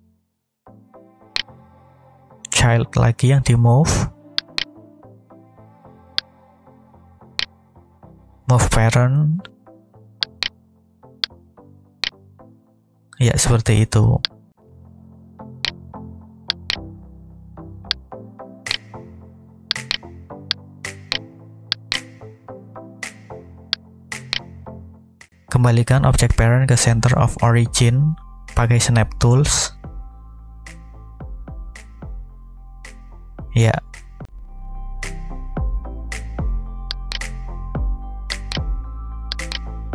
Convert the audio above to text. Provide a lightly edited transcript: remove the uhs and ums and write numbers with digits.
Child lagi yang di move. Move parent. Ya, seperti itu. Kembalikan objek parent ke center of origin pakai snap tools. Ya.